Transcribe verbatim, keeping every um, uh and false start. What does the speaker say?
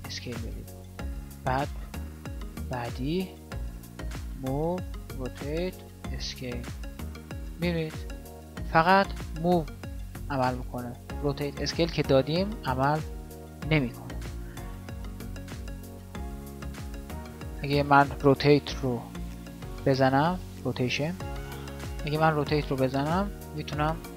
escape بدید. بعد بعدی move rotate escape. میبینید فقط move عمل میکنه، rotate escape که دادیم عمل نمیکنه. اگه من rotate رو بزنم rotation اگه من rotate رو بزنم میتونم